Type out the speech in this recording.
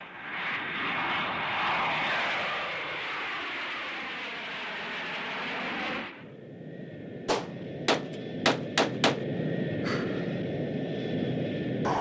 (no speech)